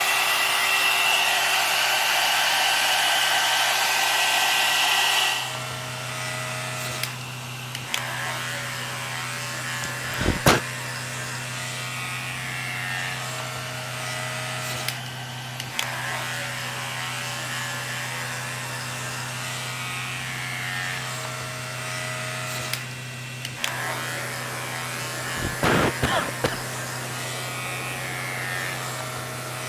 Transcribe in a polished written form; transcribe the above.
(no speech)